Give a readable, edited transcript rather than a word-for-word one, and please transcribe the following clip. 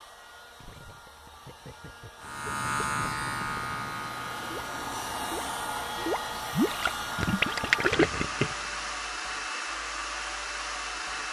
(no speech)